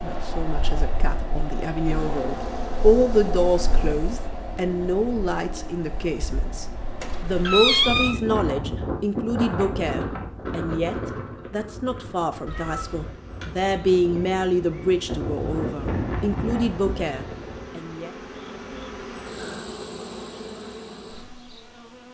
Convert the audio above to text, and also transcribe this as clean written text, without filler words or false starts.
not so much as a cat on the Avignon road. All the doors closed and no lights in the casements. The most of his knowledge included Beaucaire, and yet that's not far from Tarascon, there being merely the bridge to go over. Included Beaucaire,